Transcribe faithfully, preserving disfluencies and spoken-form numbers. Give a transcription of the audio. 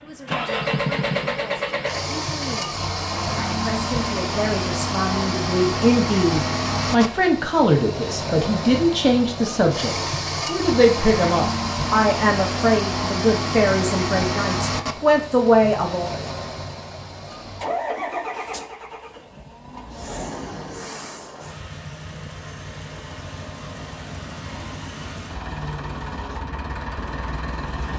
I was ready to conquer the West easily. Pressed into a very responding degree indeed. My friend colored at this, but he didn't change the subject. Where did they pick him up? I am afraid the good fairies and brave knights went the way of all.